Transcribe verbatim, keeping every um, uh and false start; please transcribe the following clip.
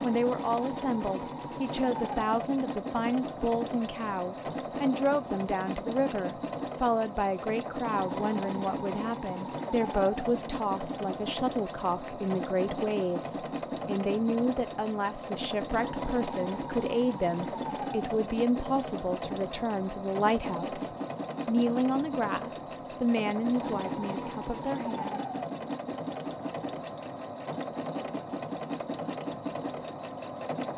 When they were all assembled, he chose a thousand of the finest bulls and cows, and drove them down to the river, followed by a great crowd wondering what would happen. Their boat was tossed like a shuttlecock in the great waves, and they knew that unless the shipwrecked persons could aid them it would be impossible to return to the lighthouse. Kneeling on the grass, the man and his wife made a cup of their hands